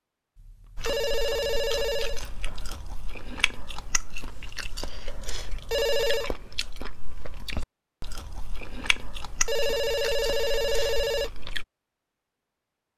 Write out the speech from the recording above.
(no speech)